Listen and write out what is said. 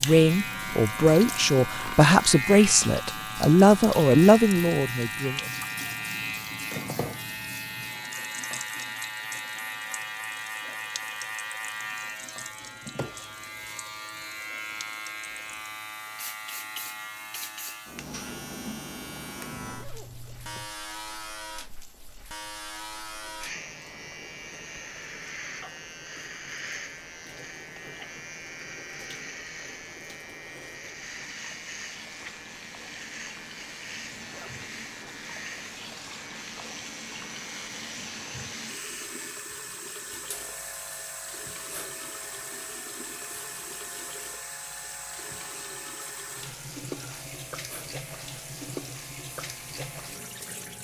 ring or brooch or perhaps a bracelet a lover or a loving lord may bring.